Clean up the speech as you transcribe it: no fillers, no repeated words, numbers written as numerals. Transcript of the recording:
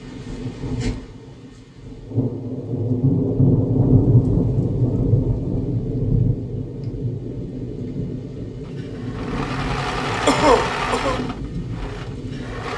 (no speech)